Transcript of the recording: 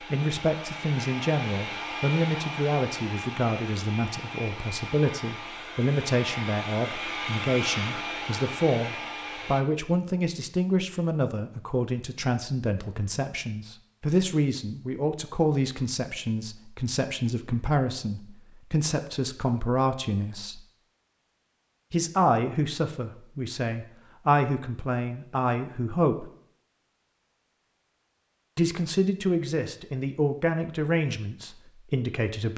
In respect to things in general, unlimited reality was regarded as the matter of all possibility. The limitation thereof, negation, was the form by which one thing is distinguished from another according to transcendental conceptions. For this reason, we ought to call these conceptions conceptions of comparison, conceptus comparationis. His I who suffer, we say, I who complain, I who hope. It is considered to exist in the organic derangements indicated above.